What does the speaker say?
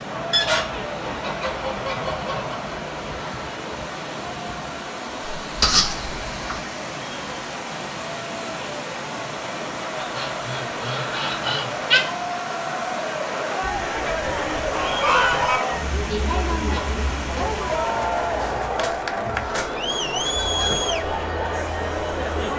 (no speech)